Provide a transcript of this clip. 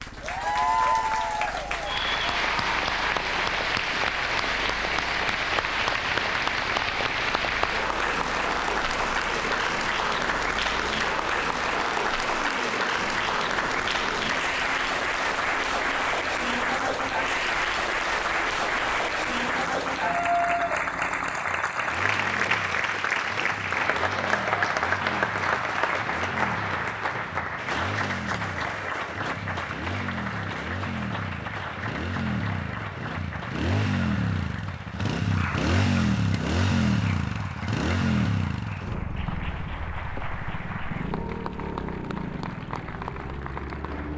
(no speech)